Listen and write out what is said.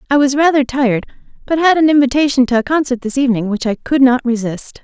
I was rather tired, but had an invitation to a concert this evening which I could not resist.